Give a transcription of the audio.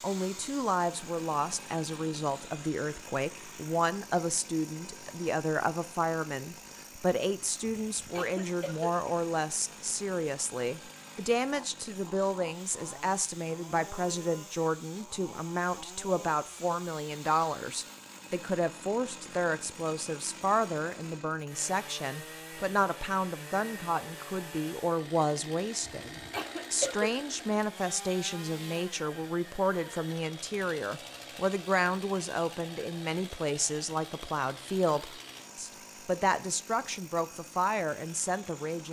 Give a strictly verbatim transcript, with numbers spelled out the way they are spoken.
Only two lives were lost as a result of the earthquake, one of a student, the other of a fireman, but eight students were injured more or less seriously. The damage to the buildings is estimated by President Jordan to amount to about four million dollars. They could have forced their explosives farther in the burning section, but not a pound of gun cotton could be or was wasted. Strange manifestations of nature were reported from the interior, where the ground was opened in many places like a plowed field. But that destruction broke the fire and sent the raging